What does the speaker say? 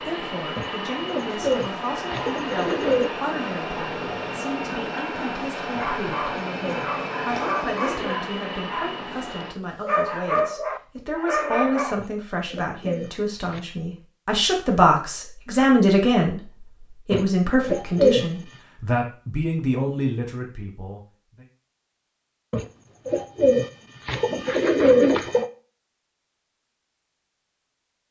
Therefore, the general wisdom of fossil fuel development and quaternary time seemed to be uncontestably clear in my head. I ought by this time to have been quite accustomed to my uncle's ways, yet there was always something fresh about him to astonish me. I shook the box, examined it again. It was in perfect condition. That being the only literate people,